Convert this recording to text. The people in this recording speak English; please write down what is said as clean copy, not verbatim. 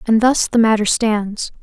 and thus the matter stands.